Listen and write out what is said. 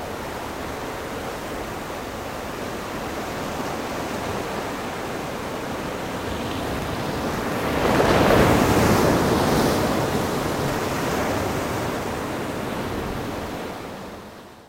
(no speech)